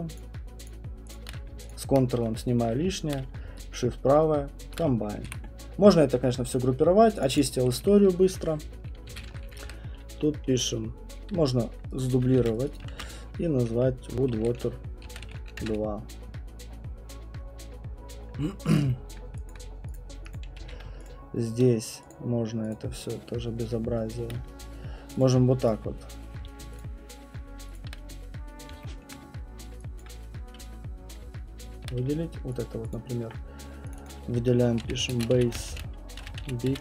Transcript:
С Ctrl снимаю лишнее, Shift правое, Combine. Можно это, конечно, все группировать. Очистил историю быстро. Тут пишем, можно сдублировать и назвать Woodwater 2. Здесь можно это все тоже безобразие. Можем вот так вот. Выделить. Вот это вот, например. Выделяем, пишем base big